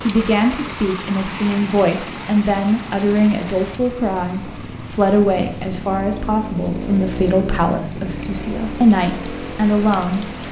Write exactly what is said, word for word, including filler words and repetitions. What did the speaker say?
He began to speak in a singing voice, and then, uttering a doleful cry, fled away as far as possible from the fatal palace of Soussio. At night, and alone,